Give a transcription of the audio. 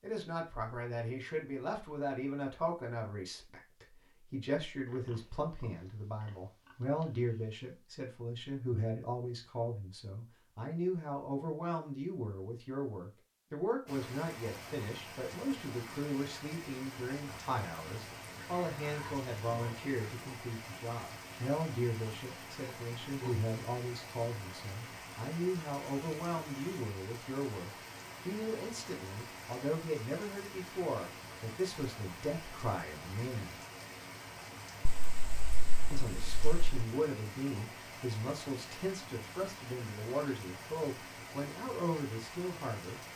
It is not proper that he should be left without even a token of respect. He gestured with his plump hand to the Bible. Well, dear Bishop, said Felicia, who had always called him so, I knew how overwhelmed you were with your work. The work was not yet finished, but most of the crew were sleeping during hot hours, while a handful had volunteered to complete the job. Well, dear Bishop, said Felicia, who had always called him so, I knew how overwhelmed you were with your work. He knew instantly, although he had never heard it before, that this was the death cry of man. On the scorching wood of a dinghy, his muscles tensed to thrust it into the waters of the cove, when out over the still harbor,